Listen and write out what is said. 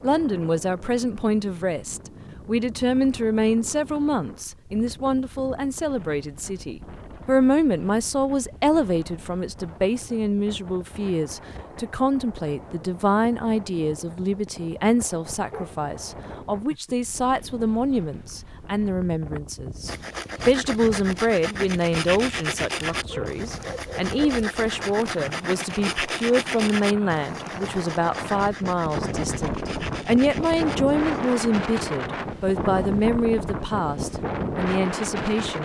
London was our present point of rest. We determined to remain several months in this wonderful and celebrated city. For a moment my soul was elevated from its debasing and miserable fears to contemplate the divine ideas of liberty and self-sacrifice, of which these sites were the monuments and the remembrances. Vegetables and bread, when they indulged in such luxuries, and even fresh water was to be procured from the mainland, which was about 5 miles distant. And yet my enjoyment was embittered, both by the memory of the past and the anticipation